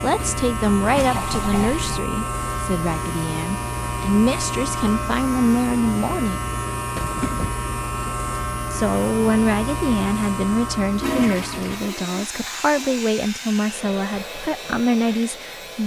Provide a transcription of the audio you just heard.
"Let's take them right up to the nursery," said Raggedy Ann, "and Mistress can find them there in the morning." So, when Raggedy Ann had been returned to the nursery, the dolls could hardly wait until Marcella had put on their nighties